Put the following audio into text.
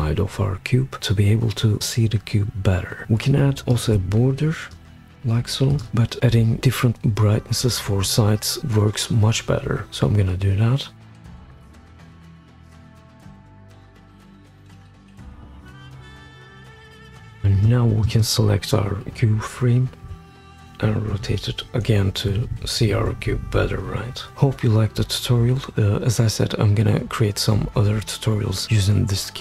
side of our cube to be able to see the cube better. We can add also a border like so, but adding different brightnesses for sides works much better. So I'm gonna do that. And now we can select our cube frame and rotate it again to see our cube better, right? Hope you liked the tutorial. As I said, I'm gonna create some other tutorials using this